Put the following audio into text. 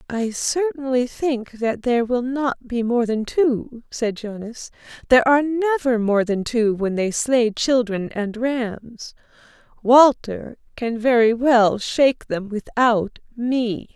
"I certainly think that there will not be more than 2, said Jonas. "There are never more than 2 when they slay children and rams. Walter can very well shake them without me."